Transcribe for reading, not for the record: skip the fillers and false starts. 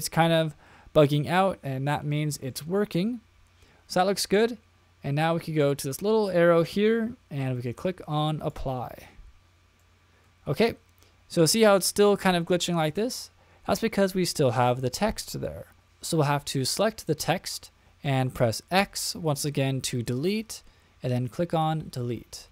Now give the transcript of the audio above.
It's kind of bugging out, and that means it's working. So that looks good. And now we can go to this little arrow here and we can click on apply. Okay, so see how it's still kind of glitching like this? That's because we still have the text there. So we'll have to select the text and press X once again to delete, and then click on delete.